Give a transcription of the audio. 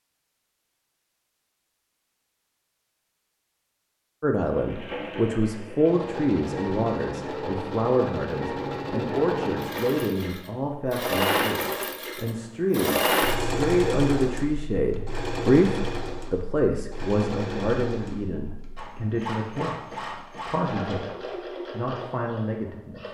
Bird Island, which was full of trees and waters and flower gardens and orchards loaded with all fascinating fruits, and streams strayed under the tree shade. Brief, the place was a Garden of Eden. Condition of care. Positive, not final negativeness.